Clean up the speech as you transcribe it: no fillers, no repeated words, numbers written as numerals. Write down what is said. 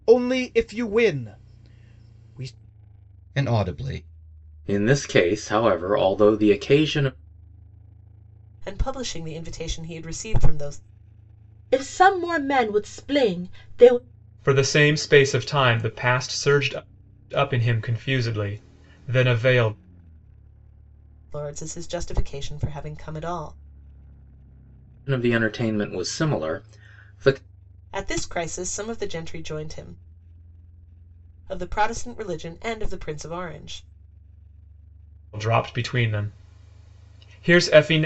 Only if you win. Inaudibly. In this case, however, although the occasion... And publishing the invitation he had received from those... If some more men would spling, they would... For the same space of time the past surged up in him confusedly, then a veiled... Lords as his justification for having come at all. Of the entertainment was similar. At this crisis some of the gentry joined him, of the Protestant religion and of the Prince of Orange. Dropped between them. Here's Effie